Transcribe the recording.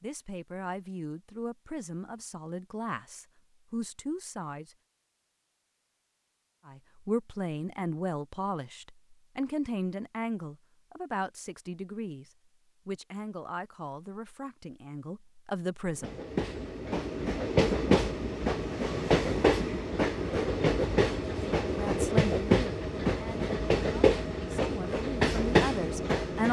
This paper I viewed through a prism of solid glass, whose 2 sides were plain and well polished, and contained an angle of about 60 degrees, which angle I call the refracting angle of the prism.